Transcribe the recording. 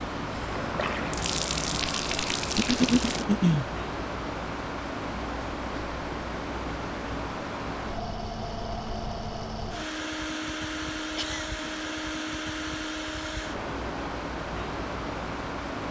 (no speech)